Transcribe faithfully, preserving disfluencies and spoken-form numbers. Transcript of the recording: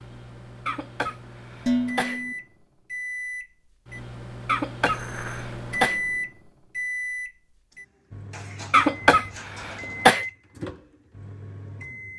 (no speech)